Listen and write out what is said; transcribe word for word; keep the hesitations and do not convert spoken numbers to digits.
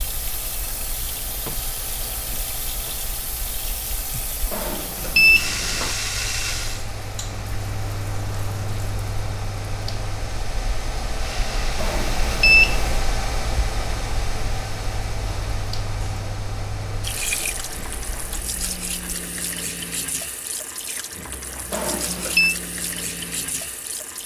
(no speech)